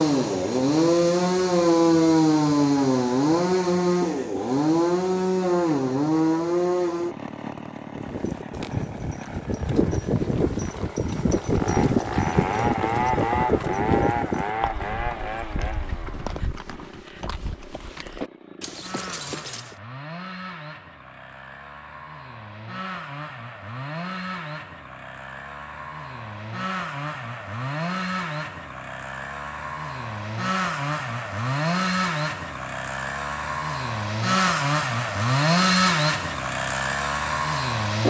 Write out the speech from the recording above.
(no speech)